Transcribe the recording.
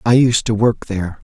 I used to work there.